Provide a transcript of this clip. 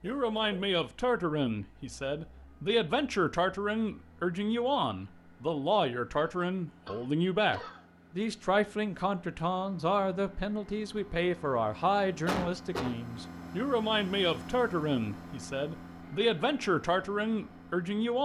"You remind me of Tartarin," he said. "The adventure Tartarin urging you on. The lawyer Tartarin holding you back." These trifling contretemps are the penalties we pay for our high journalistic aims. "You remind me of Tartarin," he said. "The adventure Tartarin urging you on.